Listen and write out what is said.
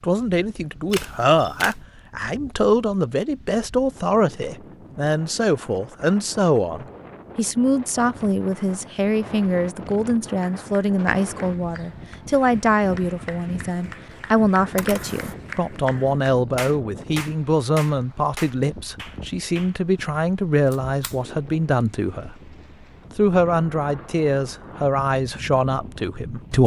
It wasn't anything to do with her. I'm told on the very best authority. And so forth, and so on. He smoothed softly with his hairy fingers the golden strands floating in the ice-cold water. "Till I die, O beautiful one," he said, "I will not forget you." Propped on one elbow, with heaving bosom and parted lips, she seemed to be trying to realize what had been done to her. Through her undried tears, her eyes shone up to him, to